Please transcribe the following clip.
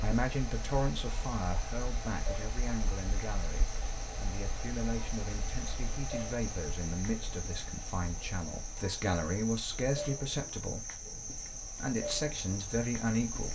I imagined the torrents of fire hurled back at every angle in the gallery, and the accumulation of intensely heated vapours in the midst of this confined channel. This gallery was scarcely perceptible, and its sections very unequal.